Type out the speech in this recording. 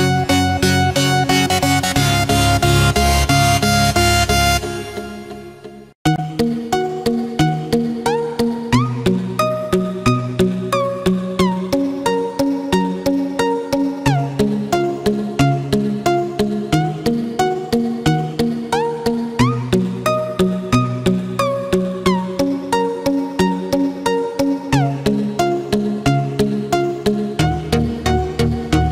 (no speech)